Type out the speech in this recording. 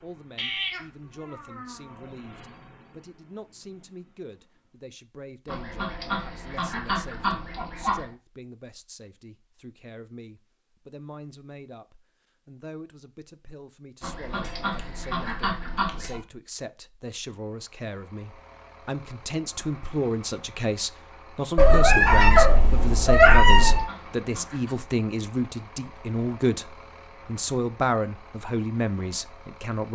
All the men, even Jonathan, seemed relieved, but it did not seem to me good that they should brave danger and perhaps lessen their safety, strength being the best safety, through care of me. But their minds were made up, and though it was a bitter pill for me to swallow, I could say nothing, save to accept their chivalrous care of me. I am content to implore in such a case, not on personal grounds, but for the sake of others, that this evil thing is rooted deep in all good. In soil barren of holy memories, it cannot